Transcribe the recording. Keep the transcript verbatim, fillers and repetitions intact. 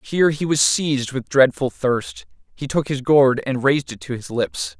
Here he was seized with dreadful thirst. He took his gourd and raised it to his lips.